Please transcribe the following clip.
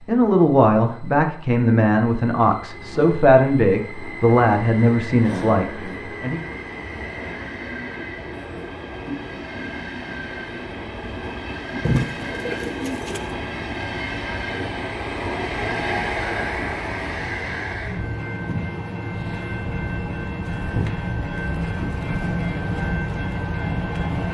In a little while, back came the man with an ox so fat and big, the lad had never seen its like.